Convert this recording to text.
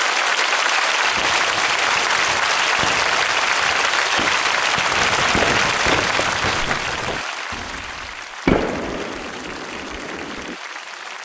(no speech)